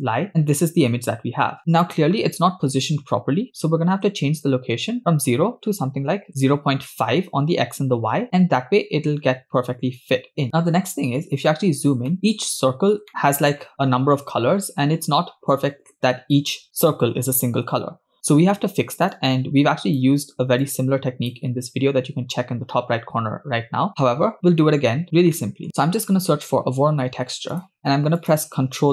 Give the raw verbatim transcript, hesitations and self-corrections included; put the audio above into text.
lie, and this is the image that we have. Now clearly it's not positioned properly, so we're gonna have to change the location from zero to something like zero point five on the X and the Y, and that way it'll get perfectly fit in. Now the next thing is, if you actually zoom in, each circle has like a number of colors, and it's not perfect that each circle is a single color. So we have to fix that, and we've actually used a very similar technique in this video that you can check in the top right corner right now. However, we'll do it again really simply. So I'm just going to search for a Voronoi texture, and I'm going to press Control